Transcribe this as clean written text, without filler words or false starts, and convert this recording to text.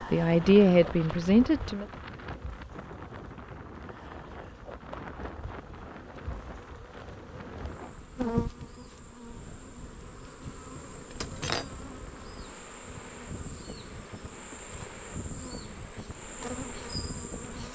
The idea had been presented to